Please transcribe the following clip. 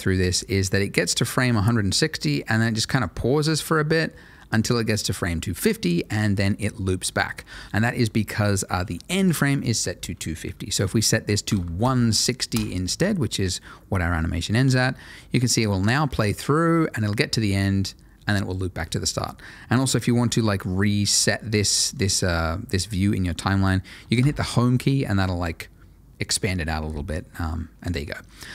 through this is that it gets to frame 160 and then it just kind of pauses for a bit until it gets to frame 250 and then it loops back. And that is because the end frame is set to 250. So if we set this to 160 instead, which is what our animation ends at, you can see it will now play through and it'll get to the end and then it will loop back to the start. And also if you want to like reset this view in your timeline, you can hit the home key and that'll like expand it out a little bit. And there you go.